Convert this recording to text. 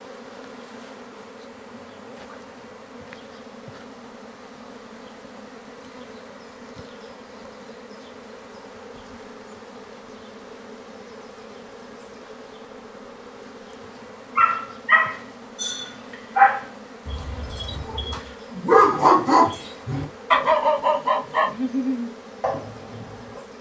(no speech)